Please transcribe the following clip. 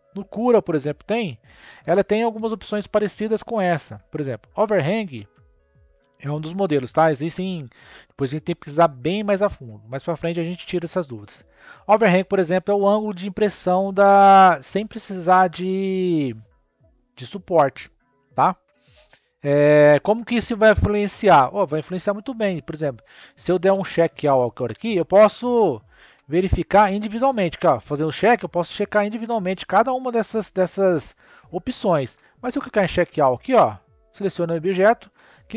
No Cura, por exemplo, ela tem algumas opções parecidas com essa. Por exemplo, Overhang é um dos modelos, tá? Existem, depois a gente tem que precisar bem mais a fundo. Mais para frente a gente tira essas dúvidas. Overhang, por exemplo, é o ângulo de impressão sem precisar de suporte, tá? Como que isso vai influenciar? Vai influenciar muito bem. Por exemplo, se eu der um check out aqui, eu posso verificar individualmente. Fazer um check, eu posso checar individualmente cada uma dessas opções. Mas se eu clicar em check out aqui, seleciono o objeto,